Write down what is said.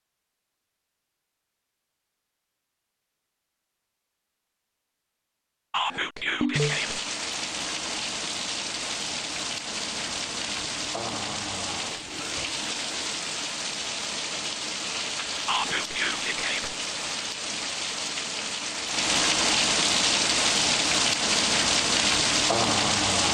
Who you became.